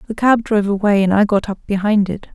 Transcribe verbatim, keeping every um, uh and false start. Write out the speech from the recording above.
The cab drove away and I got up behind it.